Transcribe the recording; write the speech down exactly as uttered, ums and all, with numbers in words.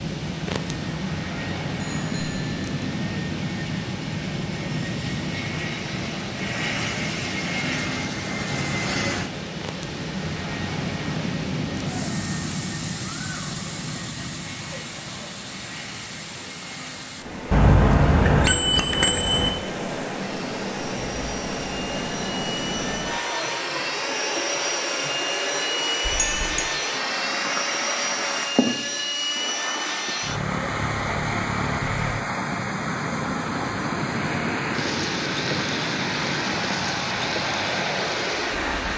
(no speech)